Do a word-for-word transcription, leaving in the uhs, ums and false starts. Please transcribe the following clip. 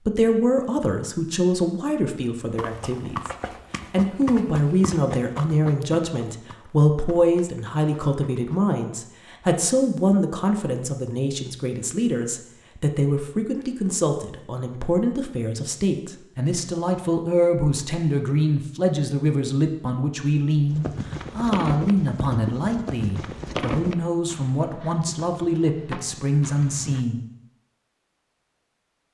But there were others who chose a wider field for their activities, and who, by reason of their unerring judgment, well-poised and highly cultivated minds, had so won the confidence of the nation's greatest leaders that they were frequently consulted on important affairs of state. And this delightful herb whose tender green fledges the river's lip on which we lean, ah, lean upon it lightly, for who knows from what once lovely lip it springs unseen.